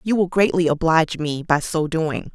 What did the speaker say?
You will greatly oblige me by so doing.